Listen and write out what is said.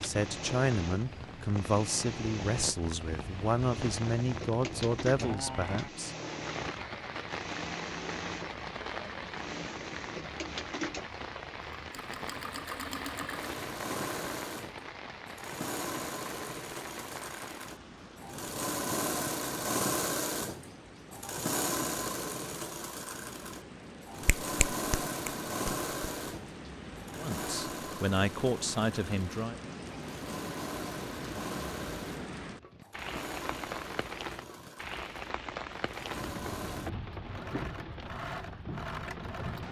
Said Chinaman convulsively wrestles with one of his many gods or devils, perhaps. Once, when I caught sight of him driving,